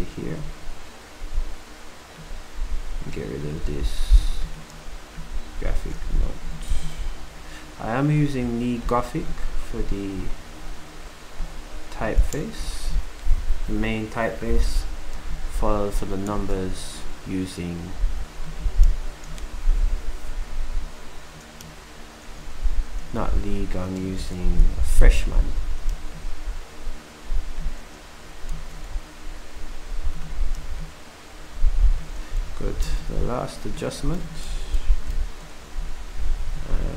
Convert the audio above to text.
here. Get rid of this graphic note. I am using Need Graphic for the typeface, the main typeface, followed for the numbers using not League, I'm using Freshman. Good. The last adjustment.